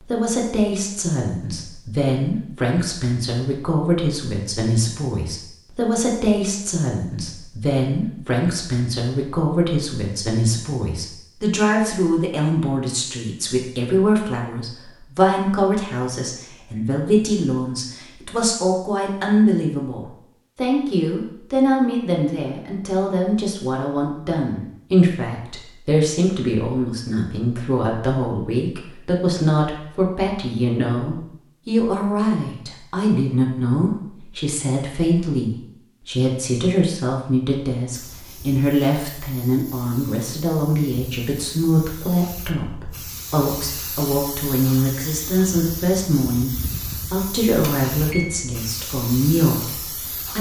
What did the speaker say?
There was a dazed silence. Then Frank Spencer recovered his wits and his voice. There was a dazed silence. Then Frank Spencer recovered his wits and his voice. The drive through the elm-bordered streets with everywhere flowers, vine-covered houses, and velvety lawns, it was all quite unbelievable. Thank you. Then I'll meet them there and tell them just what I want done. In fact, there seemed to be almost nothing throughout the whole week that was not for Patty, you know. You are right. I did not know, she said faintly. She had seated herself near the desk, and her left hand and arm rested along the edge of its smooth, flat top. Oakes awoke to a new existence on the first morning after the arrival of its guest, calling New York.